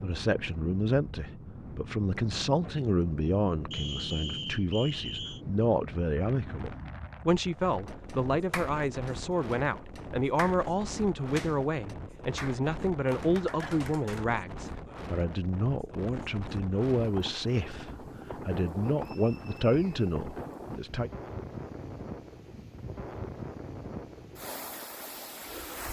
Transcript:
The reception room was empty, but from the consulting room beyond came the sound of 2 voices, not very amicable. When she fell, the light of her eyes and her sword went out, and the armor all seemed to wither away, and she was nothing but an old ugly woman in rags. But I did not want him to know I was safe. I did not want the town to know. It's time.